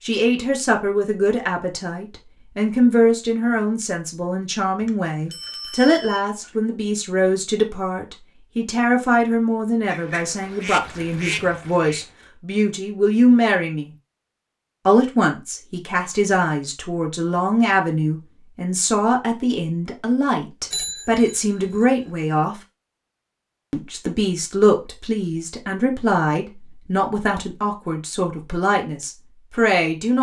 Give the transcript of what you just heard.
She ate her supper with a good appetite, and conversed in her own sensible and charming way, till at last, when the beast rose to depart, he terrified her more than ever by saying abruptly in his gruff voice, "Beauty, will you marry me?" All at once he cast his eyes towards a long avenue, and saw at the end a light, but it seemed a great way off. The beast looked pleased, and replied, not without an awkward sort of politeness, "Pray do not